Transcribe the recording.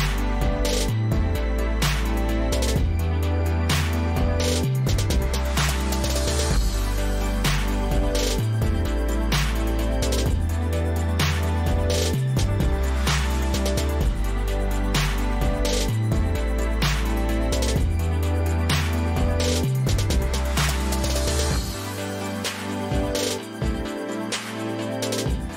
(no speech)